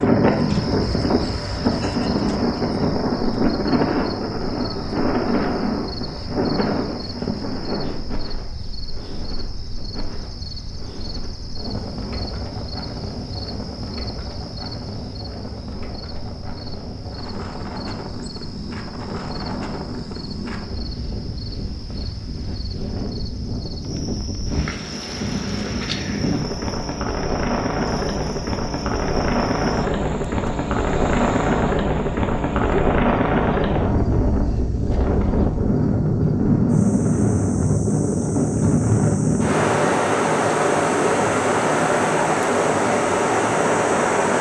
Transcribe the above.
(no speech)